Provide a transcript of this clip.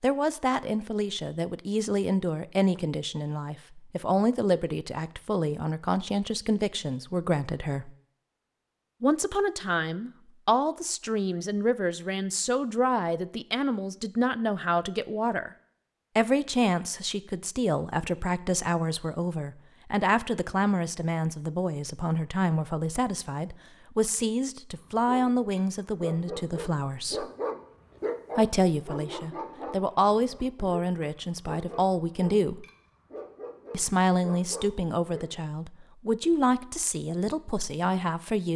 There was that in Felicia that would easily endure any condition in life, if only the liberty to act fully on her conscientious convictions were granted her. Once upon a time, all the streams and rivers ran so dry that the animals did not know how to get water. Every chance she could steal after practice hours were over, and after the clamorous demands of the boys upon her time were fully satisfied, was seized to fly on the wings of the wind to the flowers. I tell you, Felicia, there will always be poor and rich in spite of all we can do. Smilingly stooping over the child, would you like to see a little pussy I have for you?